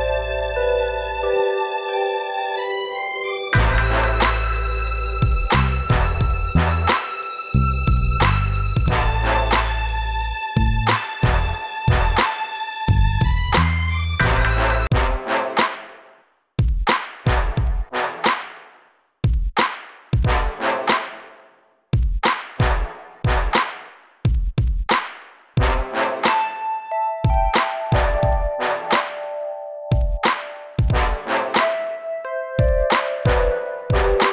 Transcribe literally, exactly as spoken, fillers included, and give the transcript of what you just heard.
(no speech)